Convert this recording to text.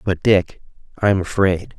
But Dick, I'm afraid.